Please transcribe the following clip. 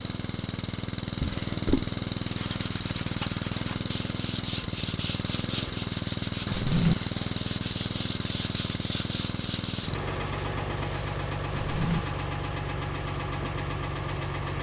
(no speech)